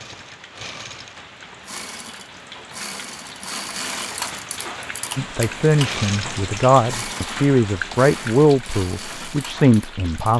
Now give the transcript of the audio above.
They furnished him with a guide, a series of great whirlpools which seemed impassable.